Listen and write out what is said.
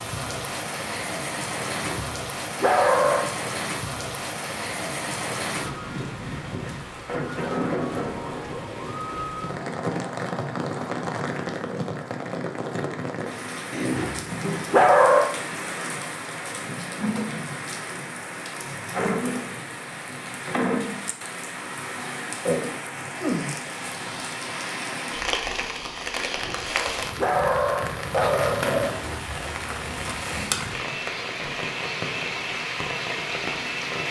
(no speech)